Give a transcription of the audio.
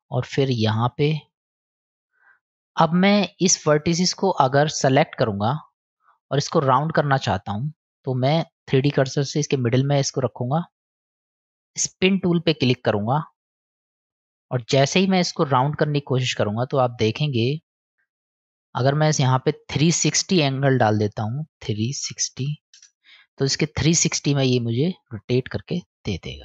और फिर यहाँ पे। अब मैं इस वर्टिसेस को अगर सेलेक्ट करूँगा और इसको राउंड करना चाहता हूँ तो मैं 3D कर्सर से इसके मिडिल में इसको रखूँगा, स्पिन टूल पे क्लिक करूँगा और जैसे ही मैं इसको राउंड करने की कोशिश करूँगा तो आप देखेंगे अगर मैं यहाँ पे 360 एंगल डाल देता हूँ 360, तो इसके 360 में ये मुझे रोटेट करके दे देगा।